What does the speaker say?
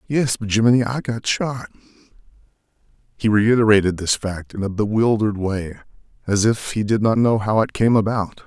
Yes, but Jiminy, I got shot. He reiterated this fact in a bewildered way, as if he did not know how it came about.